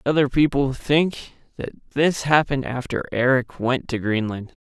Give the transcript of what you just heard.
Other people think that this happened after Eric went to Greenland.